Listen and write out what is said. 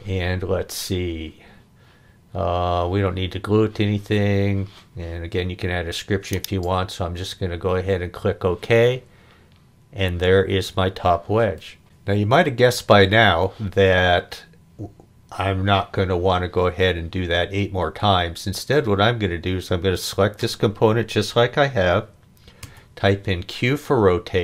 And let's see, we don't need to glue it to anything. And again, you can add a description if you want. So I'm just going to go ahead and click OK. And there is my top wedge. Now you might have guessed by now that I'm not going to want to go ahead and do that 8 more times. Instead, what I'm going to do is I'm going to select this component just like I have, type in Q for rotate.